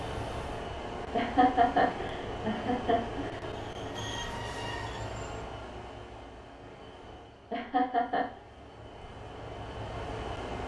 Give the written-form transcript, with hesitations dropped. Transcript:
(no speech)